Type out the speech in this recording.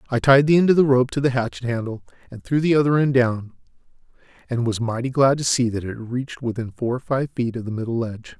I tied the end of the rope to the hatchet handle and threw the other end down, and was mighty glad to see that it reached within 4 or 5 feet of the middle ledge.